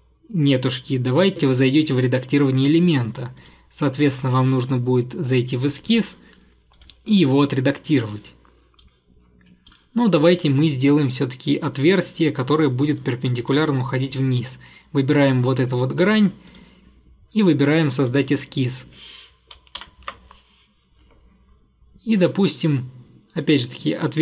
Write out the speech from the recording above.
Нетушки, давайте вы зайдете в редактирование элемента. Соответственно, вам нужно будет зайти в эскиз и его отредактировать. Но давайте мы сделаем все-таки отверстие, которое будет перпендикулярно уходить вниз. Выбираем вот эту вот грань и выбираем создать эскиз. И допустим, опять же таки, отверстие